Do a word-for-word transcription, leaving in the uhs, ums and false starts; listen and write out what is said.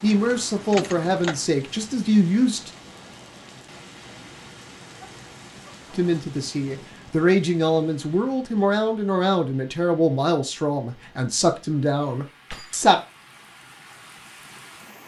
Be merciful, for heaven's sake, just as you used him into the sea. The raging elements whirled him around and around in a terrible maelstrom and sucked him down. Suck.